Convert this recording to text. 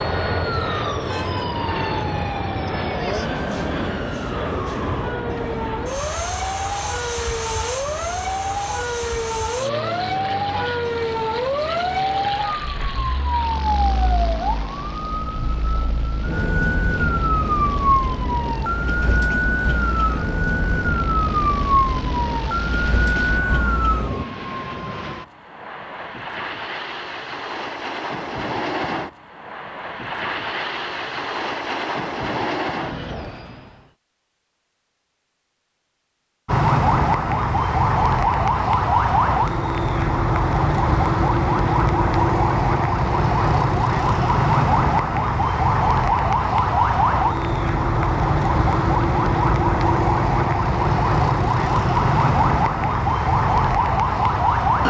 (no speech)